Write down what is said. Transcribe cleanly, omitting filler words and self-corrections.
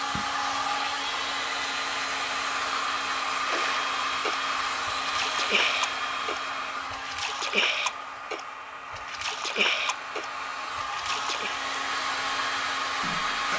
(no speech)